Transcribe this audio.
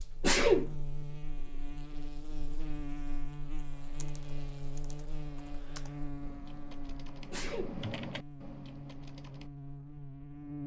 (no speech)